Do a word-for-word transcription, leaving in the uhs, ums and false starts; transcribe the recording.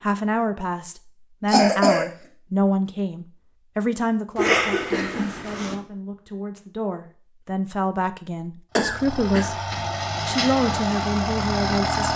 Half an hour passed, then an hour. No one came. Every time the clock struck ten, he started up and looked towards the door, then fell back again. Scrupulous, she longed to have him hold her against his